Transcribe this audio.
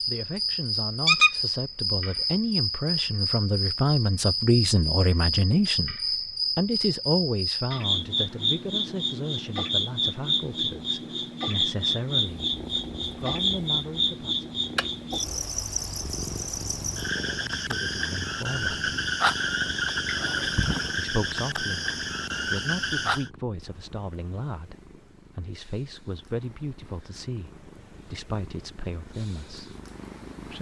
The affections are not susceptible of any impression from the refinements of reason or imagination, and it is always found that a vigorous exertion of the latter faculties necessarily from the narrow capacity He spoke softly, yet not with the weak voice of a starveling lad, and his face was very beautiful to see, despite its pale thinness.